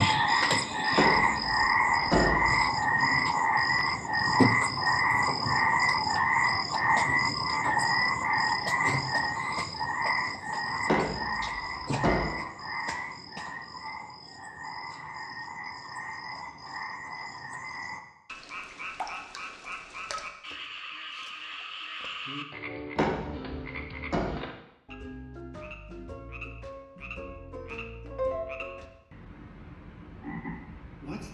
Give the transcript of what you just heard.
What's